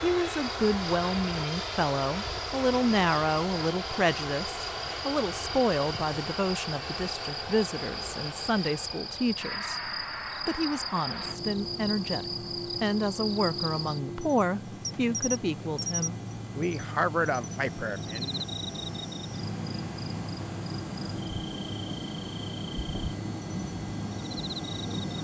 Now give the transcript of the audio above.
He was a good well meaning fellow, a little narrow, a little prejudiced, a little spoiled by the devotion of the district visitors and Sunday school teachers; but he was honest and energetic, and as a worker among the poor few could have equaled him. We harbored a viper, Min.